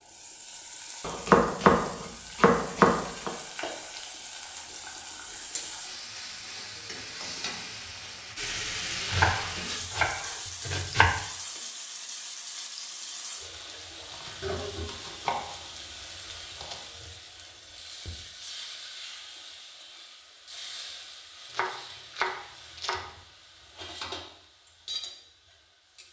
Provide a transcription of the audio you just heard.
(no speech)